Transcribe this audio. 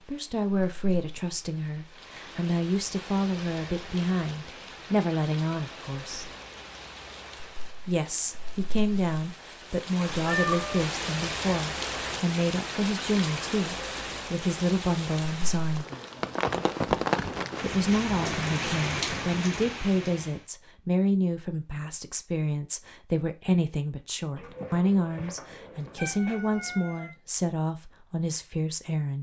First I were afraid of trusting her, and I used to follow her a bit behind, never letting on, of course." Yes, he came down, but more doggedly fierce than before, and made up for his journey too, with his little bundle on his arm. It was not often he came, but when he did pay visits, Mary knew from past experience they were anything but short. Twining arms, and kissing her once more, set off on his fierce errand.